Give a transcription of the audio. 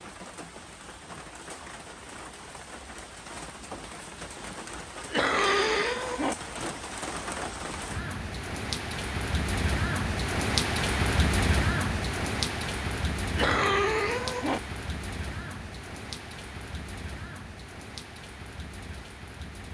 (no speech)